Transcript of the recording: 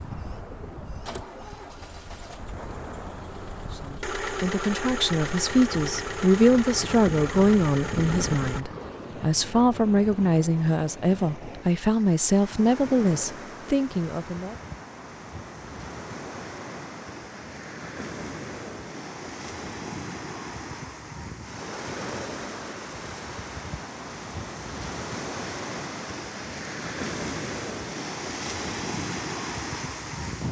And the contraction of his features revealed the struggle going on in his mind. As far from recognizing her as ever, I found myself nevertheless thinking of another.